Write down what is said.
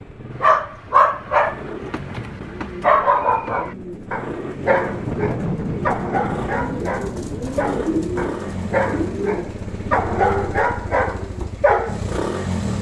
(no speech)